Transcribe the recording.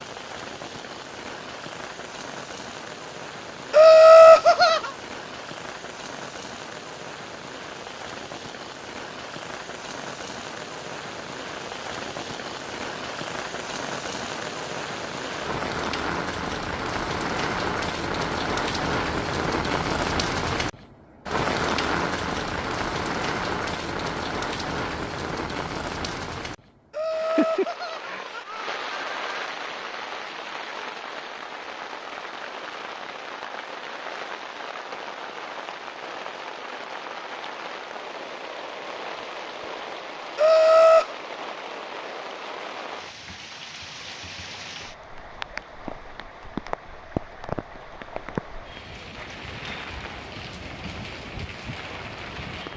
(no speech)